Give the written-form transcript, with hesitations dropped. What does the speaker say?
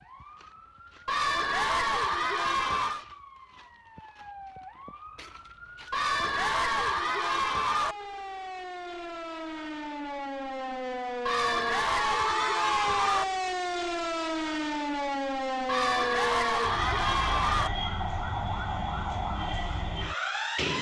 (no speech)